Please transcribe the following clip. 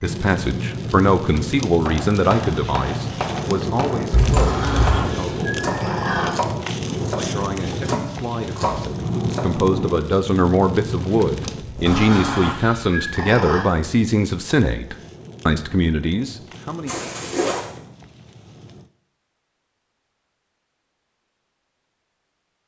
This passage, for no conceivable reason that I could devise, was always closed by drawing a heavy slide across it, composed of a dozen or more bits of wood, ingeniously fastened together by seizings of sinnate. Communities, how many...